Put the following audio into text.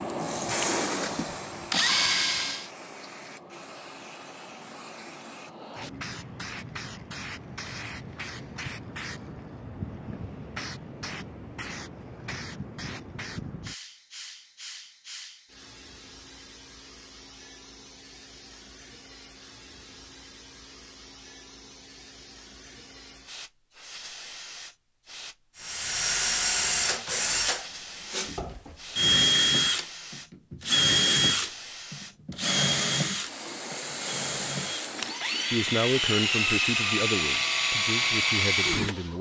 He is now returned from pursuit of the other wolves, to dig which he had obtained in the